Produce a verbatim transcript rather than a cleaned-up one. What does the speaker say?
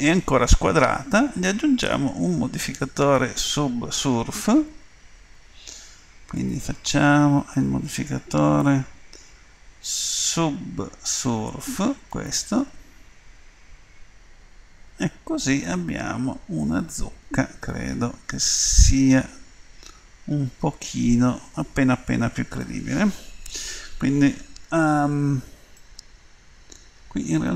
è ancora squadrata, gli aggiungiamo un modificatore subsurf, quindi facciamo il modificatore subsurf, questo, e così abbiamo una zucca, credo che sia un pochino appena appena più credibile. Quindi um, qui in realtà